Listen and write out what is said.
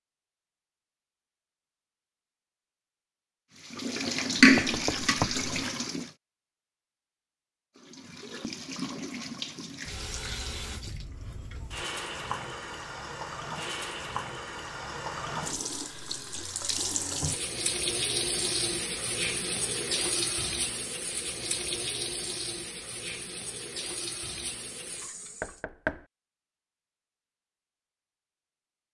(no speech)